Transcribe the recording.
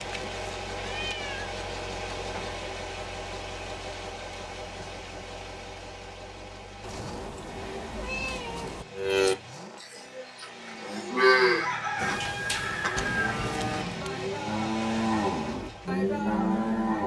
(no speech)